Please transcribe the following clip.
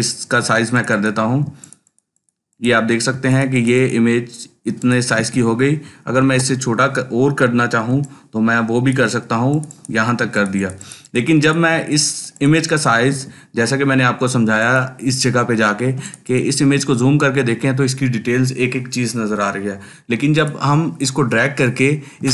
इसका साइज़ मैं कर देता हूँ। ये आप देख सकते हैं कि ये इमेज इतने साइज़ की हो गई। अगर मैं इससे छोटा और करना चाहूँ तो मैं वो भी कर सकता हूँ, यहाँ तक कर दिया। लेकिन जब मैं इस इमेज का साइज़, जैसा कि मैंने आपको समझाया इस जगह पे जाके कि इस इमेज को जूम करके देखें तो इसकी डिटेल्स एक एक चीज़ नज़र आ रही है। लेकिन जब हम इसको ड्रैग करके इस